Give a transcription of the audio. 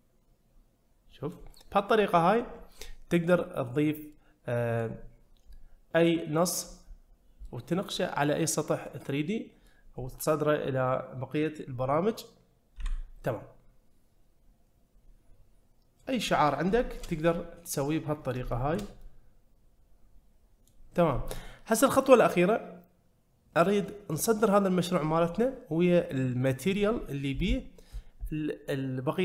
شوف بهالطريقة هاي تقدر تضيف أي نص وتنقشه على أي سطح 3D وتصدره إلى بقية البرامج. تمام. أي شعار عندك تقدر تسويه بهالطريقة هاي. تمام. هسه الخطوة الأخيرة أريد نصدر هذا المشروع مالتنا ويا الماتيريال اللي بيه البقية